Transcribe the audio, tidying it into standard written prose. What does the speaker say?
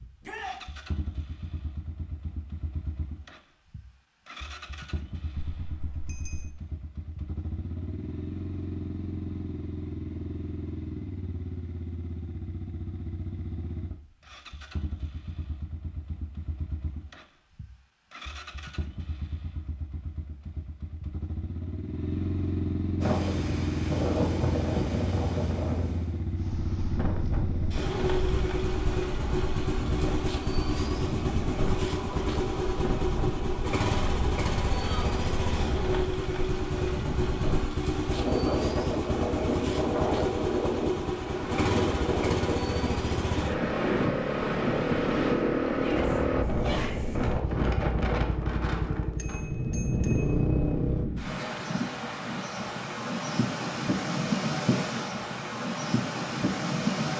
(no speech)